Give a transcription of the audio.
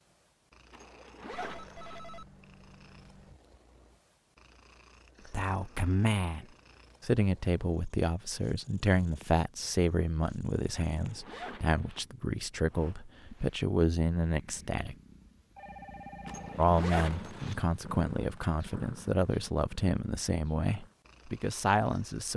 Thou command. Sitting at table with the officers and tearing the fat, savory mutton with his hands, down which the grease trickled, Pecha was in an ecstatic. For all men, and consequently of confidence that others loved him in the same way, because silence is so